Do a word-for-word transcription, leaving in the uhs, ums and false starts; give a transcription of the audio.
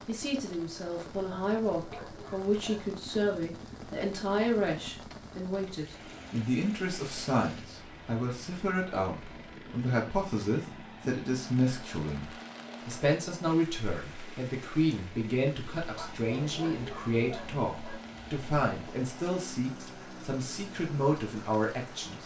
He seated himself upon a high rock, from which he could survey the entire Reich, and waited. In the interest of science, I will cipher it out on the hypothesis that it is masculine. The Spencers now returned, and the Queen began to cut up strangely and create talk. To find and still seeks some secret motive in our actions.